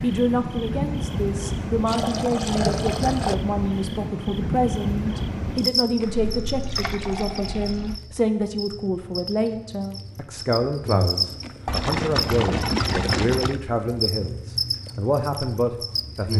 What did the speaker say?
He drew nothing against this, remarking occasionally that he had plenty of money in his pocket for the present. He did not even take the checkbook which was offered him, saying that he would call for it later. Like skull clouds, a hunter of gold was wearily travelling the hills, and what happened but that he